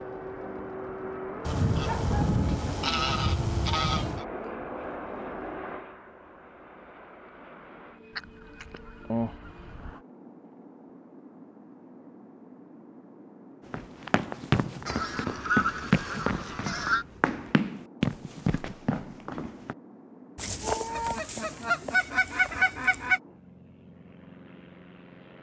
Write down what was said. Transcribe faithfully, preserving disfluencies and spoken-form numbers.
Oh.